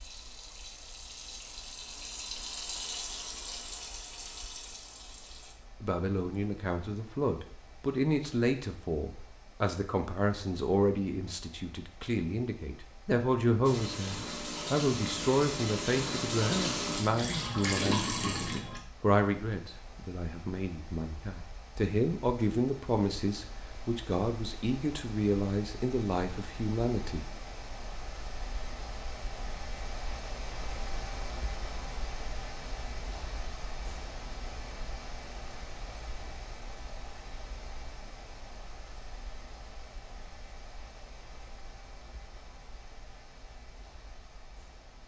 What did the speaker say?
Babylonian account of the flood, but in its later form, as the comparisons already instituted clearly indicate. Therefore Jehovah said, I will destroy from the face of the ground man whom I have created, for I regret that I have made mankind. To him are given the promises which God was eager to realize in the life of humanity.